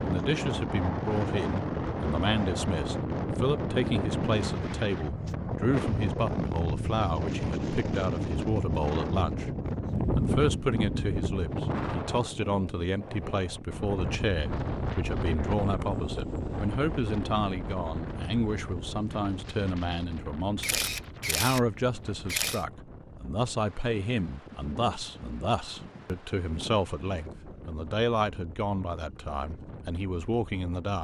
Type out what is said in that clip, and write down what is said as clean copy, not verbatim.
When the dishes had been brought in and the man dismissed, Philip, taking his place at the table, drew from his buttonhole the flour which he had picked out of his water bowl at lunch, and first putting it to his lips, he tossed it on to the empty place before the chair, which had been drawn up opposite. When hope is entirely gone, anguish will sometimes turn a man into a monster. The hour of justice has struck, and thus I pay him, and thus, to himself at length, and the daylight had gone by that time, and he was walking in the dark.